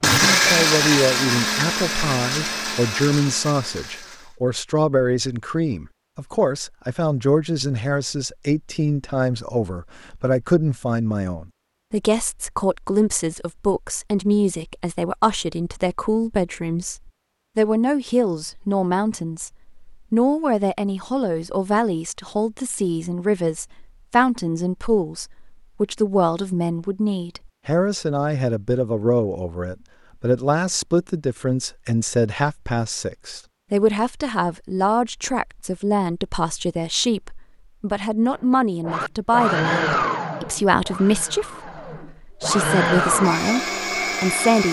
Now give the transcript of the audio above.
Whether you are eating apple pie or German sausage or strawberries and cream. Of course, I found George's and Harris's 18 times over, but I couldn't find my own. The guests caught glimpses of books and music as they were ushered into their cool bedrooms. There were no hills nor mountains, nor were there any hollows or valleys to hold the seas and rivers, fountains and pools, which the world of men would need. Harris and I had a bit of a row over it, but at last split the difference and said 6:30. They would have to have large tracts of land to pasture their sheep, but had not money enough to buy the land. "Keeps you out of mischief?" she said with a smile, and Sandy